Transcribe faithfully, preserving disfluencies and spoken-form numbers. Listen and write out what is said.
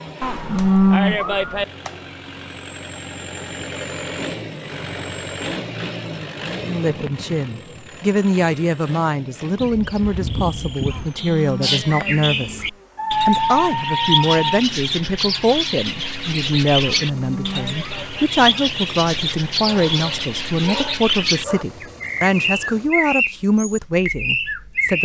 All right, Mm, everybody, pay. lip and chin. Given the idea of a mind as little encumbered as possible with material that is not nervous. And I have a few more adventures in pickle for him, continued Nello in an undertone, which I hope will drive his inquiring nostrils to another quarter of the city. Francesco, you are out of humor with waiting, said the